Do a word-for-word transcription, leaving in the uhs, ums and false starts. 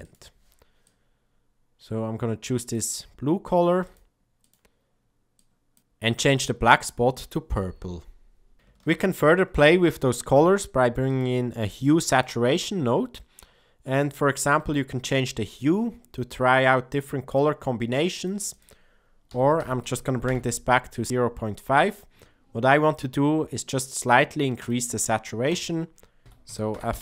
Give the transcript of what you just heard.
end. So I'm gonna choose this blue color and change the black spot to purple. We can further play with those colors by bringing in a hue saturation node. And for example, you can change the hue to try out different color combinations. Or I'm just going to bring this back to zero point five. What I want to do is just slightly increase the saturation. So F